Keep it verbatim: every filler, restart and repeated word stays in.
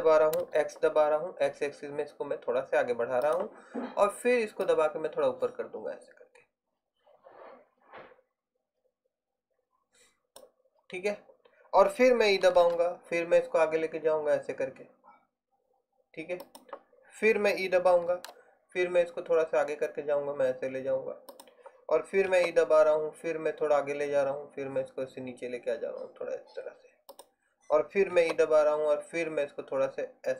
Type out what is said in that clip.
दबा रहा हूँ, एक्स दबा रहा हूँ, एक्स एक्सिस में इसको मैं थोड़ा सा आगे बढ़ा रहा हूँ और फिर इसको दबा के मैं थोड़ा ऊपर कर दूंगा ऐसे करके। ठीक है, और फिर मैं ई दबाऊंगा, फिर मैं इसको आगे लेके जाऊंगा ऐसे करके। ठीक है, फिर मैं ई दबाऊंगा, फिर मैं इसको थोड़ा सा आगे करके जाऊंगा, मैं ऐसे ले जाऊंगा और फिर मैं ई दबा रहा हूँ, फिर मैं थोड़ा आगे ले जा रहा हूँ, फिर मैं इसको ऐसे नीचे लेके आ जा रहा हूँ थोड़ा इस तरह से, और फिर मैं ई दबा रहा हूँ और फिर मैं इसको थोड़ा सा ऐसे